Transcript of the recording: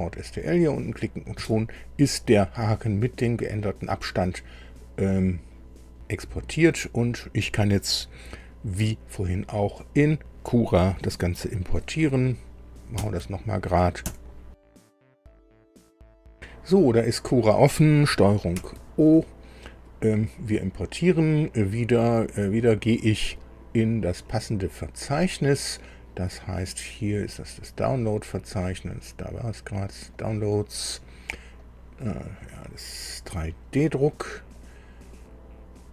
STL hier unten klicken und schon ist der Haken mit dem geänderten Abstand exportiert und ich kann jetzt wie vorhin auch in Cura das Ganze importieren. Machen wir das nochmal gerade. So, da ist Cura offen, Steuerung O. Wir importieren wieder. Wieder gehe ich in das passende Verzeichnis. Das heißt, hier ist das Download-Verzeichnis. Da war es gerade. Downloads. Ja, das 3D-Druck.